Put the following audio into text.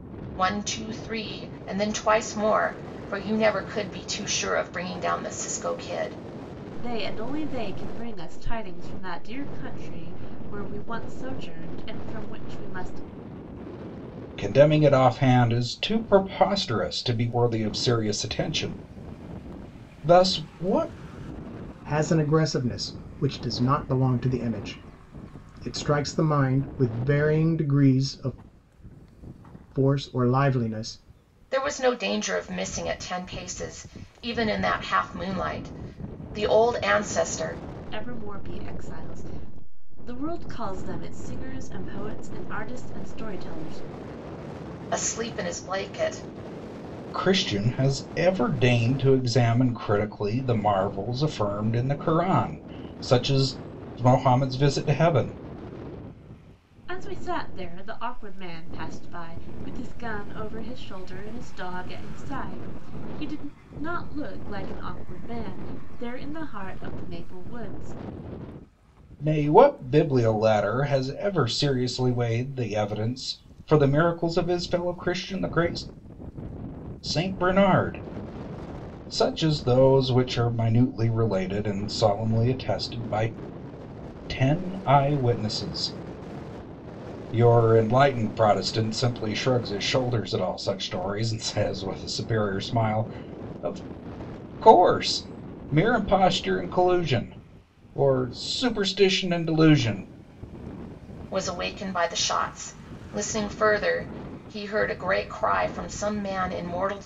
1, 2, 3, and then twice more, for you never could be too sure of bringing down the Cisco Kid. They and only they can bring us tidings from that dear country where we once sojourned, and from which we must... Condemning it offhand is too preposterous to be worthy of serious attention. Thus, what? Has an aggressiveness which does not belong to the image. It strikes the mind with varying degrees of force or liveliness. There was no danger of missing at 10 paces, even in that half moonlight. The old ancestor, evermore be exiles. The world calls them its singers and poets and artists and storytellers. Asleep in his blanket. Christian has ever deigned to examine critically the marvels affirmed in the Quran, such as Muhammad's visit to heaven. As we sat there, the awkward man passed by, with his gun over his shoulder and his dog at his side. He did not look like an awkward man, there in the heart of the maple woods. Nay, what bibliolater has ever seriously weighed the evidence for the miracles of his fellow Christian, the great Saint Bernard, such as those which are minutely related and solemnly attested by 10 eyewitnesses? Your enlightened Protestant simply shrugs his shoulders at all such stories and says with a superior smile, "Of course, mere imposture and collusion, or superstition and delusion." Was awakened by the shots. Listening further, he heard a great cry from some man in mortal